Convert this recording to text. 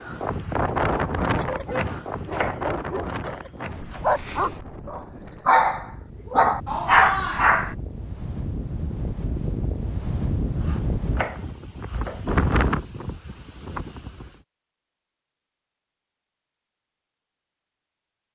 (no speech)